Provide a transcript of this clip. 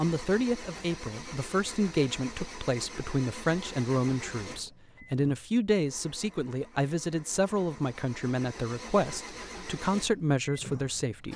On the 30th of April, the first engagement took place between the French and Roman troops, and in a few days subsequently I visited several of my countrymen at their request to concert measures for their safety.